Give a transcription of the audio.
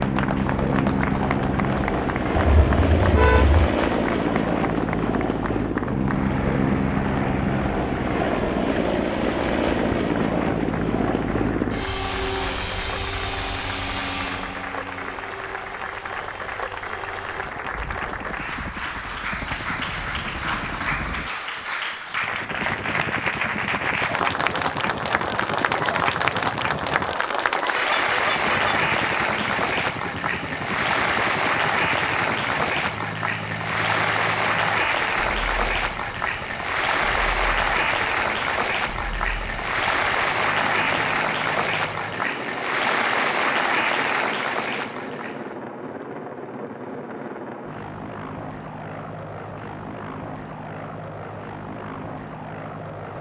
(no speech)